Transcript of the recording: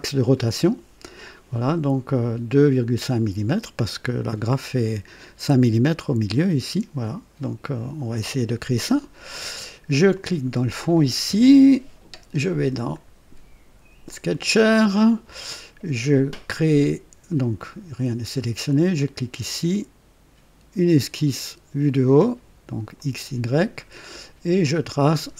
axe de rotation. Voilà, donc 2,5 mm, parce que la graphe fait 5 mm au milieu ici. Voilà, donc on va essayer de créer ça. Je clique dans le fond ici, je vais dans Sketcher, je crée, donc rien n'est sélectionné, je clique ici, une esquisse vue de haut, donc XY, et je trace